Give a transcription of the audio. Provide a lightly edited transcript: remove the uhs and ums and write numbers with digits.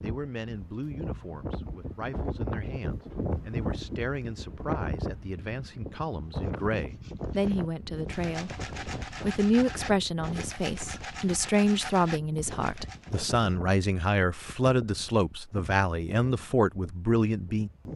They were men in blue uniforms with rifles in their hands, and they were staring in surprise at the advancing columns in gray. Then he went to the trail, with a new expression on his face and a strange throbbing in his heart. The sun, rising higher, flooded the slopes, the valley, and the fort with brilliant beam.